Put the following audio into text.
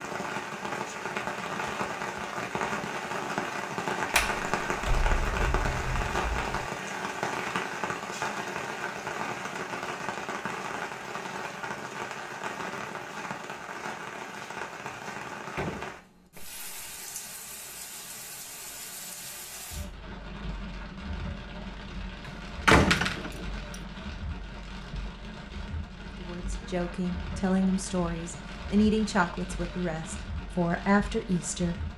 Joking, telling them stories, and eating chocolates with the rest, for after Easter,